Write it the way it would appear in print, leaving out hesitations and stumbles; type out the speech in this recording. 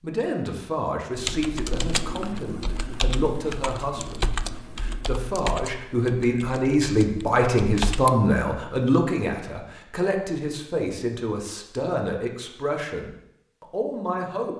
Madame Defarge received it as a compliment and looked at her husband. Defarge, who had been uneasily biting his thumbnail and looking at her, collected his face into a sterner expression. "All my hopes